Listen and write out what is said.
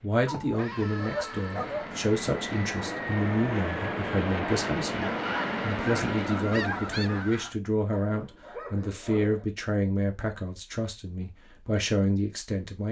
Why did the old woman next door show such interest in the new member of her neighbour's household, unpleasantly divided between a wish to draw her out and the fear of betraying Mayor Packard's trust in me by showing the extent of my